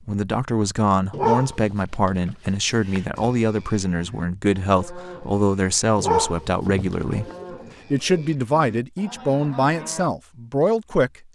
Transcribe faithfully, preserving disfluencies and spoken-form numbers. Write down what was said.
When the doctor was gone, Lawrence begged my pardon and assured me that all the other prisoners were in good health, although their cells were swept out regularly. It should be divided, each bone by itself, broiled quick,